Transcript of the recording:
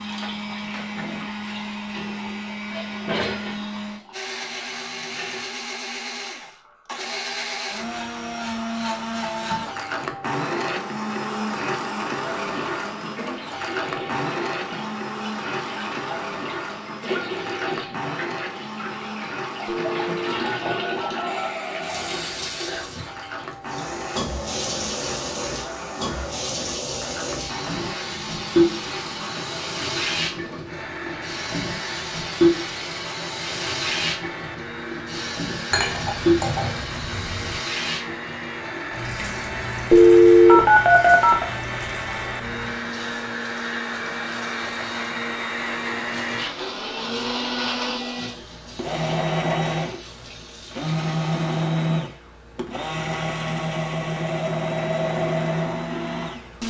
(no speech)